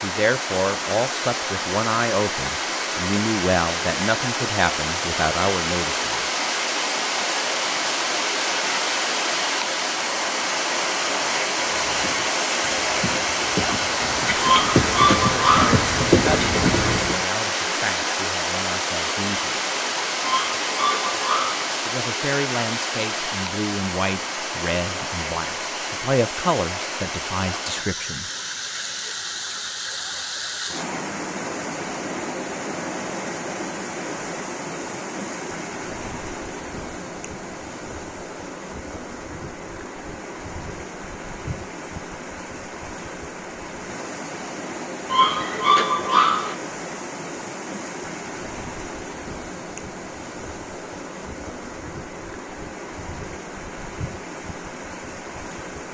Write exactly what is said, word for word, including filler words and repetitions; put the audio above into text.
He therefore all slept with one eye open, and we knew well that nothing could happen without our noticing. Suddenly we were in a way out of the trance we had run ourselves into. It was a fairy landscape in blue and white, red and black, a play of colors that defies description.